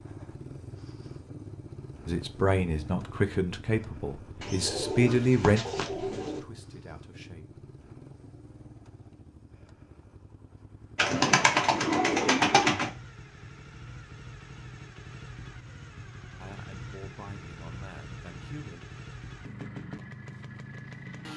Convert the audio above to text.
As its brain is not quickened capable, is speedily rent and twisted out of shape. And more binding on man than human.